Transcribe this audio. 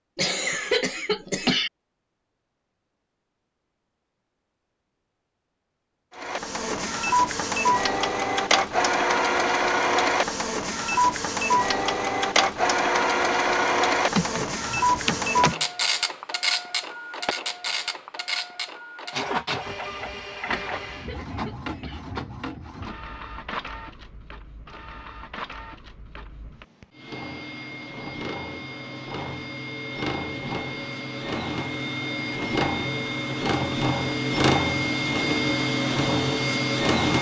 (no speech)